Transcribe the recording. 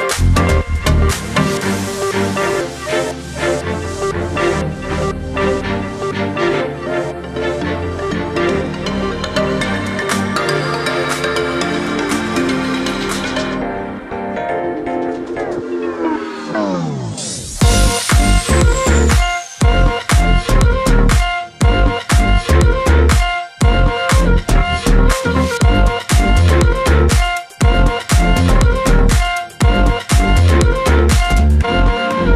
(no speech)